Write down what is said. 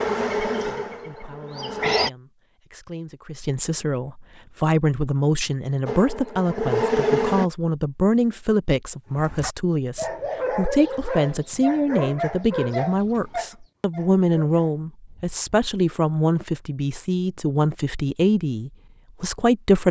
"In Paolo Stadium," exclaims the Christian Cicero, vibrant with emotion and in a burst of eloquence that recalls one of the burning philippics of Marcus Tullius, "who take offense at seeing your names at the beginning of my works." Of women in Rome, especially from 150 BC to 150 AD, was quite different